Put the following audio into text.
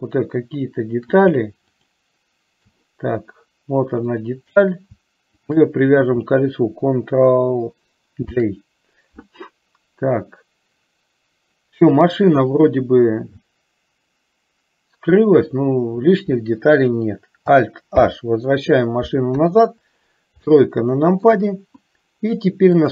вот это какие-то детали. Так, вот она деталь. Мы ее привяжем к колесу. Ctrl-J. Так. Все, машина вроде бы скрылась, но лишних деталей нет. Alt-H. Возвращаем машину назад. Тройка на нампаде. И теперь на